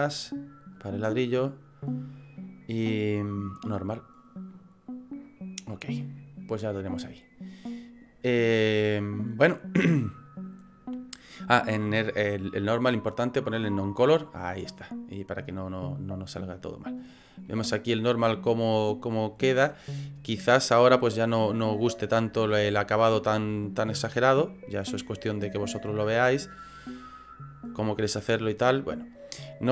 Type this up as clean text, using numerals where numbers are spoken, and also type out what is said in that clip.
para el ladrillo. Y normal. Ok, pues ya lo tenemos ahí. Bueno. En el normal importante ponerle en non-color. Ahí está. Y para que no nos salga todo mal. Vemos aquí el normal como queda. Quizás ahora pues ya no guste tanto el acabado tan exagerado. Ya eso es cuestión de que vosotros lo veáis. Cómo queréis hacerlo y tal. Bueno.